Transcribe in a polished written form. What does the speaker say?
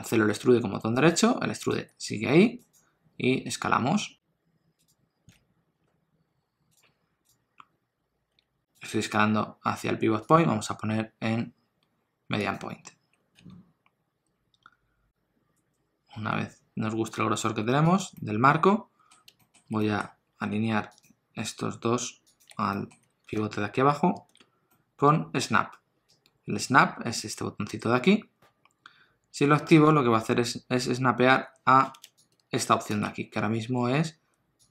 Acelero el extrude con botón derecho, el extrude sigue ahí y escalamos. Estoy escalando hacia el pivot point, vamos a poner en median point. Una vez nos gusta el grosor que tenemos del marco, voy a alinear estos dos al pivote de aquí abajo con Snap. El Snap es este botoncito de aquí. Si lo activo, lo que va a hacer es snapear a esta opción de aquí, que ahora mismo es